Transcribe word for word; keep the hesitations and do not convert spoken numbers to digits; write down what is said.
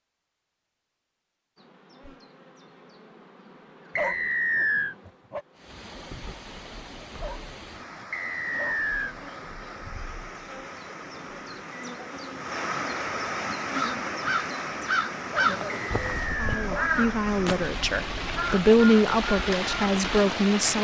Feral literature, the building up of which has broken so